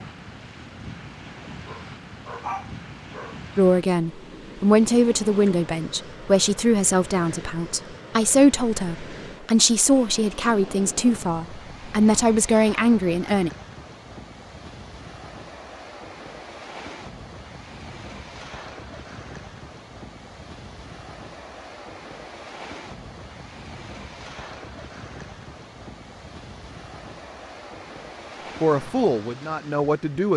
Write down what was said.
Roar again, and went over to the window bench, where she threw herself down to pout. I so told her, and she saw she had carried things too far, and that I was growing angry and earnest. For a fool would not know what to do with